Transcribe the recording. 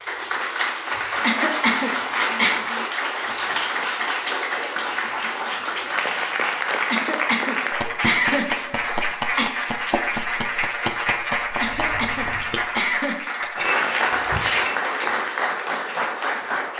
(no speech)